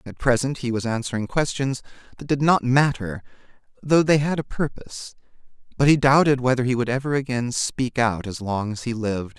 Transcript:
At present he was answering questions that did not matter, though they had a purpose. But he doubted whether he would ever again speak out as long as he lived.